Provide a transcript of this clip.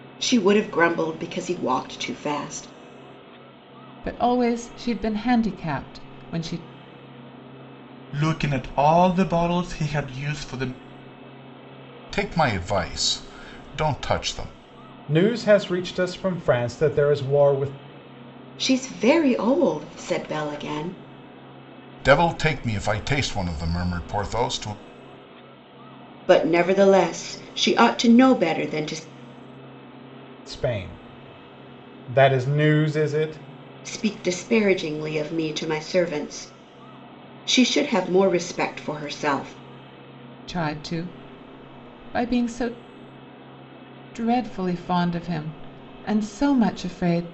She would have grumbled because he walked too fast. But always she'd been handicapped when she... Looking at all the bottles he had used for the... Take my advice. Don't touch them. News has reached us from France that there is war with... She's very old, said Belle again. Devil take me if I taste one of them, murmured Porthos to... But nevertheless, she ought to know better than to... Spain. That is news, is it? Speak disparagingly of me to my servants. She should have more respect for herself. Tried to. By being so dreadfully fond of him, and so much afraid